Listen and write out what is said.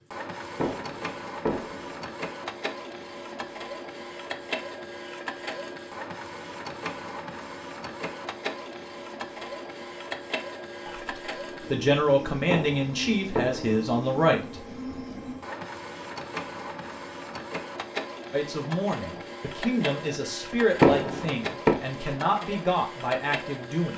The general commanding-in-chief has his on the right. Rites of mourning. The kingdom is a spirit-like thing, and cannot be got by active doing.